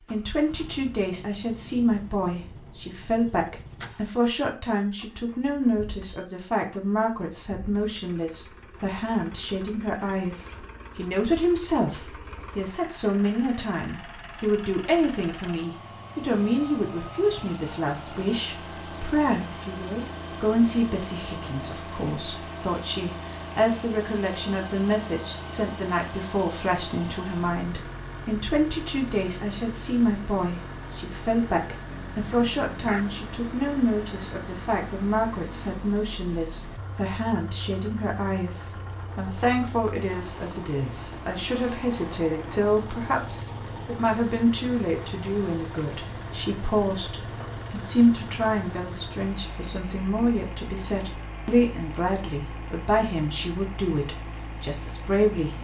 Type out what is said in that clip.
In 22 days I shall see my boy." She fell back, and for a short time she took no notice of the fact that Margaret sat motionless, her hand shading her eyes. "He knows it himself. He has said so many a time. He would do anything for me. You don't mean he would refuse me this last wish? Prayer, if you will." "Go and see Bessy Hickins, of course," thought she, as the recollection of the message sent the night before flashed into her mind. "In 22 days I shall see my boy." She fell back, and for a short time she took no notice of the fact that Margaret sat motionless, her hand shading her eyes. "I'm thankful it is as it is. I should have hesitated till, perhaps, it might have been too late to do any good." She paused, and seemed to try and gather strength for something more yet to be said. Slowly and gladly, but by him she would do it, just as bravely